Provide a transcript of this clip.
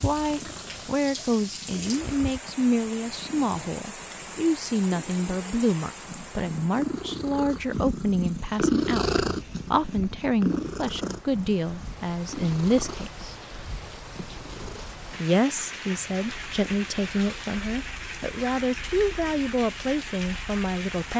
Why, where it goes in makes merely a small hole. You see nothing but a blue mark, but a much larger opening in passing out, often tearing the flesh a good deal, as in this case." "Yes," he said, gently taking it from her, "but rather too valuable a plaything for my little pet."